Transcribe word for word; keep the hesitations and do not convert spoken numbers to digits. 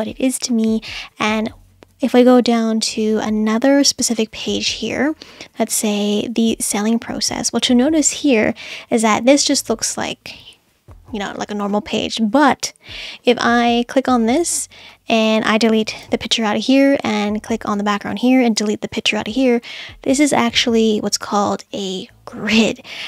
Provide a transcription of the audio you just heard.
what it is to me. And if I go down to another specific page here, let's say the selling process, what you'll notice here is that this just looks like, you know, like a normal page. But if I click on this and I delete the picture out of here and click on the background here and delete the picture out of here, this is actually what's called a grid.